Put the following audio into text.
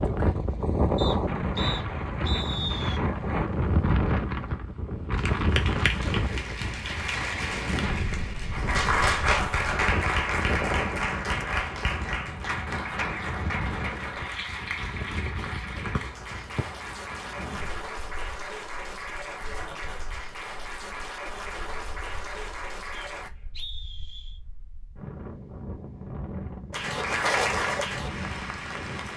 (no speech)